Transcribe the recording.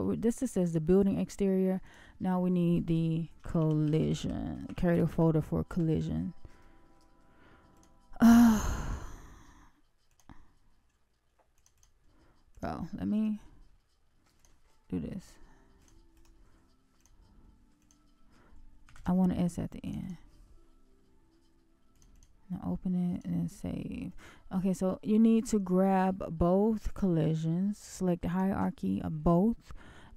this just says the building exterior. Now we need the collision. Create a folder for collision. Bro, let me do this. I want an S at the end. Now open it and then save. Okay, so you need to grab both collisions, select the hierarchy of both,